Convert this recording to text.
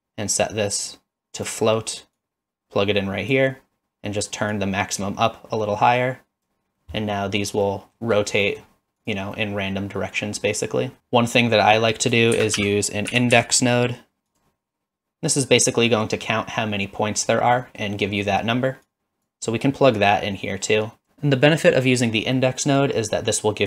and set this to float, plug it in right here, and just turn the maximum up a little higher. And now these will rotate, you know, in random directions, basically. One thing that I like to do is use an index node. This is basically going to count how many points there are and give you that number. So we can plug that in here too. And the benefit of using the index node is that this will give